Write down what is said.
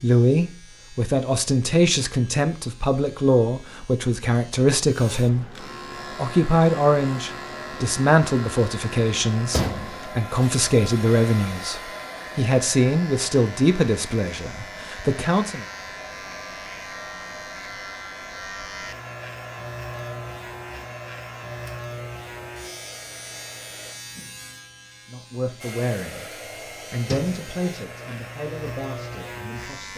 Louis, with that ostentatious contempt of public law which was characteristic of him, occupied Orange, dismantled the fortifications, and confiscated the revenues. He had seen, with still deeper displeasure, the countenance not worth the wearing, and deigned to place it on the head of a bastard and impostor.